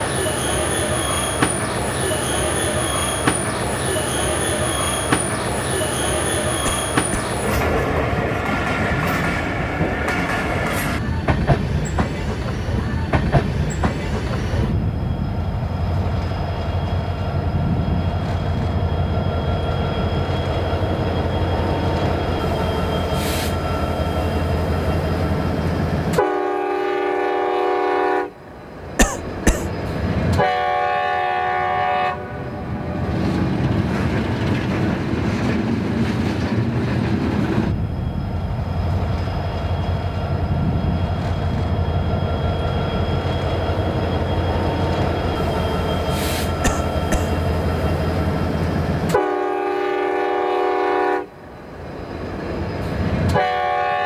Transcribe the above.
(no speech)